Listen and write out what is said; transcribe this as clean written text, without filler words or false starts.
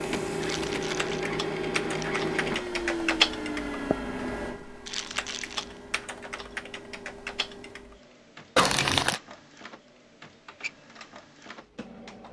(no speech)